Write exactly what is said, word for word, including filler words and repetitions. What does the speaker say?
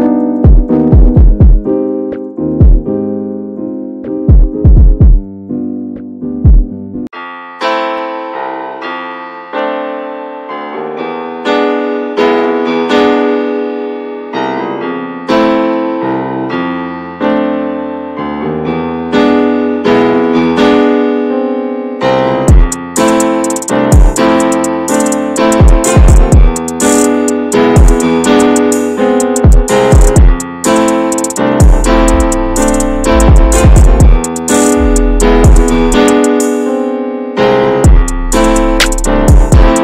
(no speech)